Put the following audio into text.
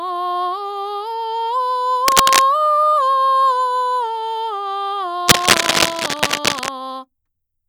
(no speech)